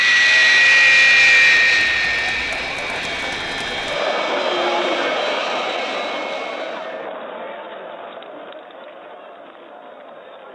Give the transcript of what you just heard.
(no speech)